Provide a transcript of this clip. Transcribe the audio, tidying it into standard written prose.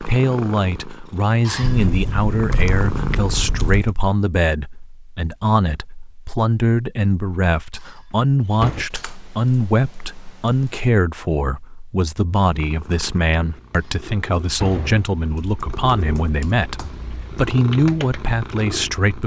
Pale light rising in the outer air fell straight upon the bed, and on it, plundered and bereft, unwatched, unwept, uncared for, was the body of this man. Hard to think how this old gentleman would look upon him when they met, but he knew what path lay straight